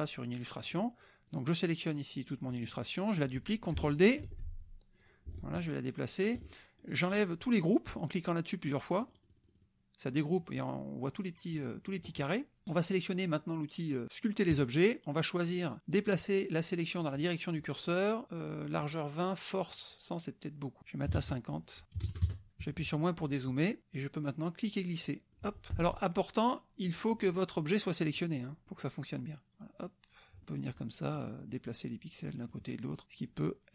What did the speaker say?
sur une illustration. Donc je sélectionne ici toute mon illustration, je la duplique, CTRL D, voilà, je vais la déplacer, j'enlève tous les groupes en cliquant là-dessus plusieurs fois, ça dégroupe et on voit tous les petits carrés. On va sélectionner maintenant l'outil sculpter les objets, on va choisir déplacer la sélection dans la direction du curseur, largeur 20, force 100, c'est peut-être beaucoup, je vais mettre à 50. J'appuie sur moins pour dézoomer, et je peux maintenant cliquer et glisser. Hop. Alors, important, il faut que votre objet soit sélectionné, pour que ça fonctionne bien. Voilà, hop. On peut venir comme ça, déplacer les pixels d'un côté et de l'autre, ce qui peut